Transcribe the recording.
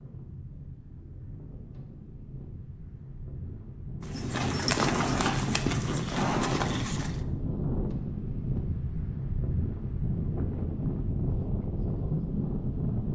(no speech)